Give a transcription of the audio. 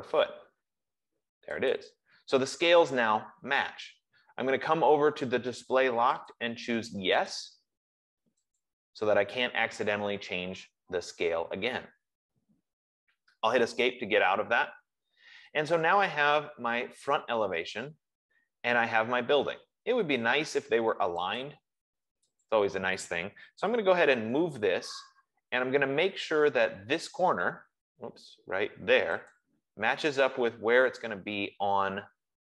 foot. There it is. So the scales now match. I'm going to come over to the display locked and choose yes, so that I can't accidentally change the scale again. I'll hit escape to get out of that. And so now I have my front elevation and I have my building. It would be nice if they were aligned. It's always a nice thing. So I'm going to go ahead and move this, and I'm going to make sure that this corner, oops, right there, matches up with where it's going to be on